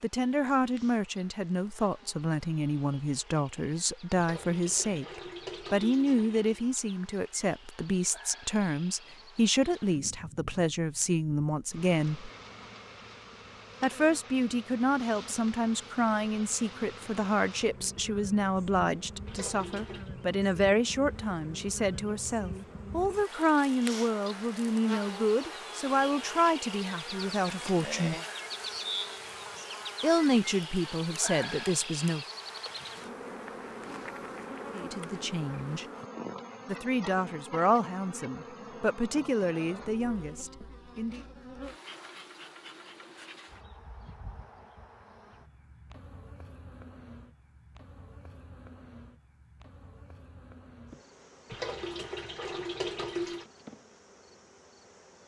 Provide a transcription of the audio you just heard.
The tender-hearted merchant had no thoughts of letting any one of his daughters die for his sake, but he knew that if he seemed to accept the beast's terms, he should at least have the pleasure of seeing them once again. At first Beauty could not help sometimes crying in secret for the hardships she was now obliged to suffer, but in a very short time she said to herself, "All the crying in the world will do me no good, so I will try to be happy without a fortune." Ill-natured people have said that this was no hated the change. The 3 daughters were all handsome, but particularly the youngest. Indeed,